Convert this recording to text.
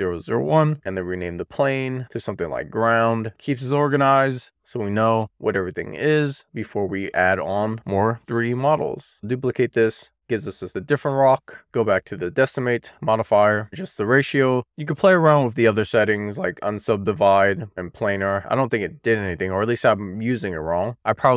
001, and then rename the plane to something like ground. Keeps us organized so we know what everything is before we add on more 3D models. Duplicate this. Gives us just a different rock. Go back to the decimate modifier, adjust the ratio. You can play around with the other settings like unsubdivide and planar. I don't think it did anything, or at least I'm using it wrong. I probably